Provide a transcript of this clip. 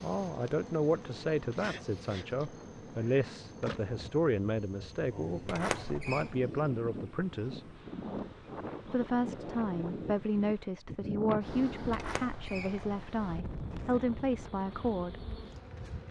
Oh, I don't know what to say to that, said Sancho, unless that the historian made a mistake, or perhaps it might be a blunder of the printers. For the first time, Beverly noticed that he wore a huge black patch over his left eye, held in place by a cord.